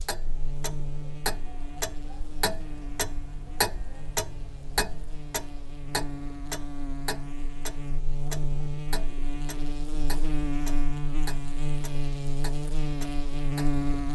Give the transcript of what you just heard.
(no speech)